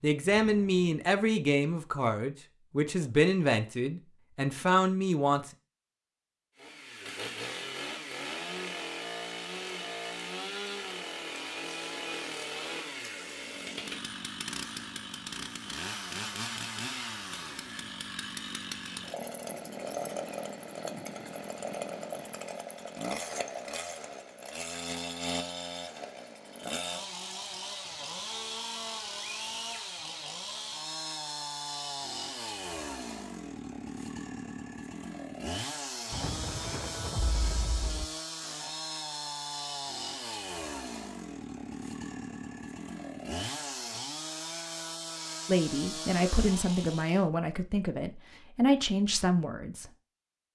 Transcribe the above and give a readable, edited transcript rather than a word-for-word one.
They examined me in every game of cards which has been invented and found me wanting. Lady, and I put in something of my own when I could think of it, and I changed some words.